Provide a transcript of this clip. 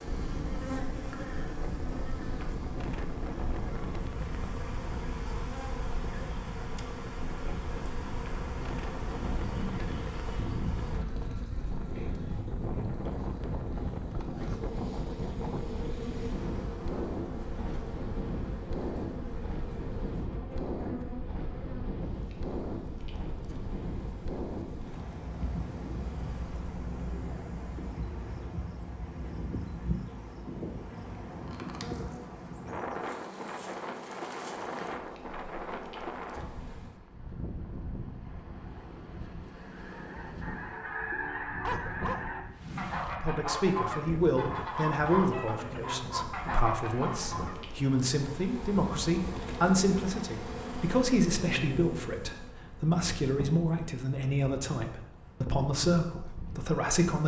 Public speaker, for he will then have all the qualifications: a powerful voice, human sympathy, democracy, and simplicity. Because he is especially built for it, the muscular is more active than any other type upon the circle, the thoracic on